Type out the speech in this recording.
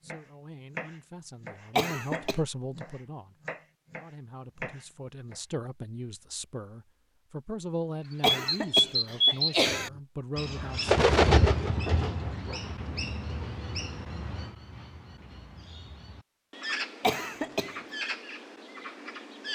Sir Owain unfastened the armor and helped Percival to put it on, taught him how to put his foot in the stirrup and use the spur, for Percival had never used stirrup nor spur, but rode without spur.